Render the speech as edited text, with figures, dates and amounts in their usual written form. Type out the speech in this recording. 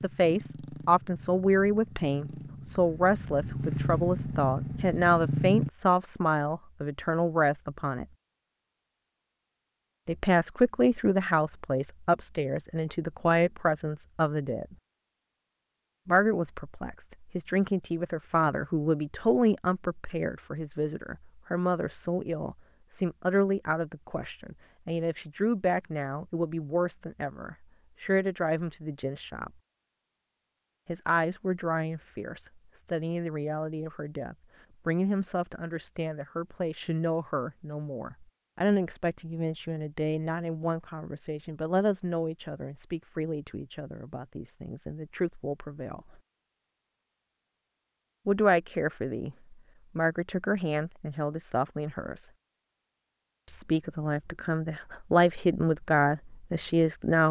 The face, often so weary with pain, so restless with troublous thought, had now the faint, soft smile of eternal rest upon it. They passed quickly through the house place, upstairs, and into the quiet presence of the dead. Margaret was perplexed. His drinking tea with her father, who would be totally unprepared for his visitor, her mother so ill, seemed utterly out of the question, and yet if she drew back now, it would be worse than ever, sure to drive him to the gin shop. His eyes were dry and fierce, studying the reality of her death, bringing himself to understand that her place should know her no more. I don't expect to convince you in a day, not in one conversation, but let us know each other and speak freely to each other about these things, and the truth will prevail. What do I care for thee? Margaret took her hand and held it softly in hers. Speak of the life to come, the life hidden with God, that she is now